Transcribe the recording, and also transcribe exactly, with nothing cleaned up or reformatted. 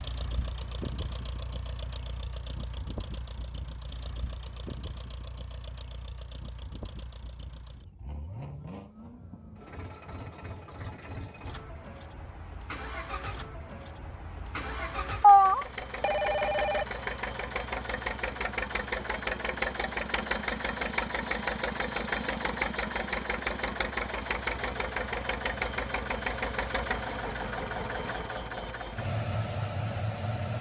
(no speech)